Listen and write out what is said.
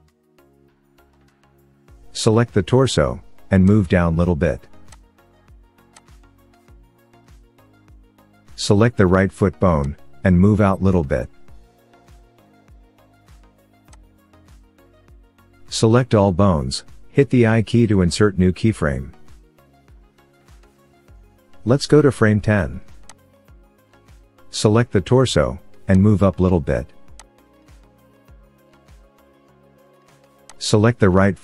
Select the torso, and move down little bit. Select the right foot bone, and move out little bit. Select all bones, hit the I key to insert new keyframe. Let's go to frame 10. Select the torso, and move up little bit. Select the right